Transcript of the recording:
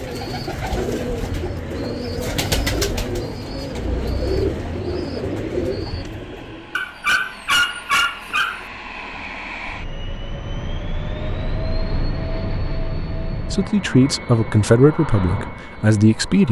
Treats of a Confederate Republic as the expedient